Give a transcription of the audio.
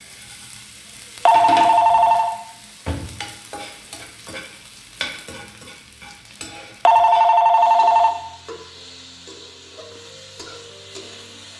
(no speech)